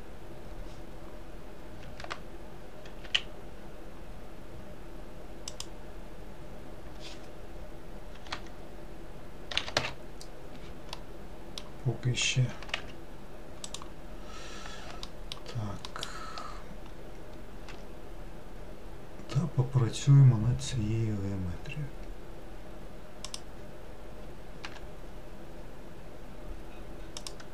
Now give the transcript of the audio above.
Поки ще. Так. Та попрацюємо над цією геометрією.